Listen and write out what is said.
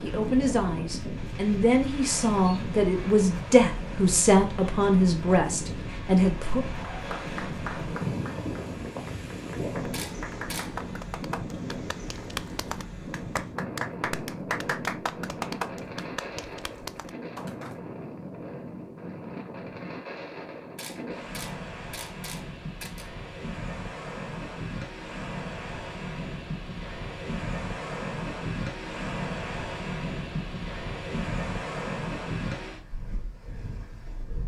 He opened his eyes, and then he saw that it was Death who sat upon his breast and had put...